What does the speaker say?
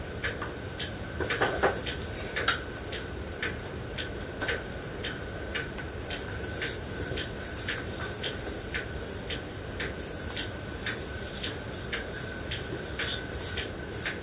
(no speech)